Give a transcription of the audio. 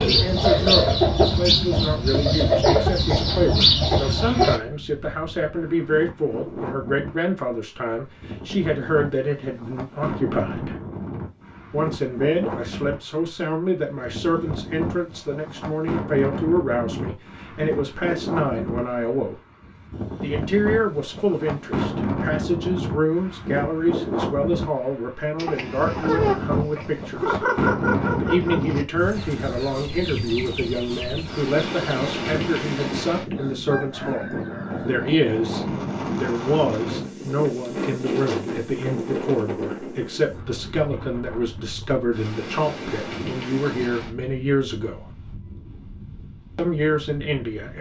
Answer no. This place was not really used, except as a playroom. Now, sometimes, if the house happened to be very full, in her great grandfather's time, she had heard that it had been occupied. Once in bed, I slept so soundly that my servant's entrance the next morning failed to arouse me, and it was past 9 when I awoke. The interior was full of interest. Passages, rooms, galleries, as well as hall, were paneled in dark wood and hung with pictures. The evening he returned, he had a long interview with a young man who left the house after he had supped in the servants' hall. There was no one in the room at the end of the corridor, except the skeleton that was discovered in the chalk pit when you were here many years ago. Some years in India